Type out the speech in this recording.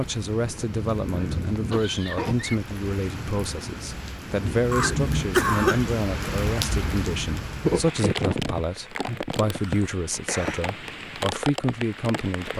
such as arrested development and reversion are intimately related processes, that various structures in an embryonic or arrested condition, such as a cleft palate, bifid uterus, etc., are frequently accompanied by